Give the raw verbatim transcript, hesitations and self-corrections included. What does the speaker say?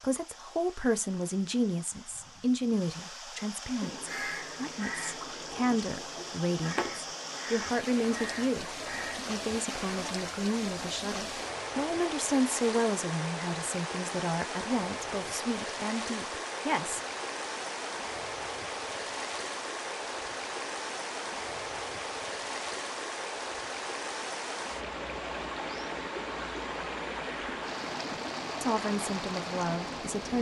Cosette's whole person was ingenuousness, ingenuity, transparency, lightness, candor, radiance. Your heart remains with you. You gaze upon it in the gloom of a shudder. No one understands so well as a woman how to say things that are, at once, both sweet and deep. Yes. Sovereign symptom of love is a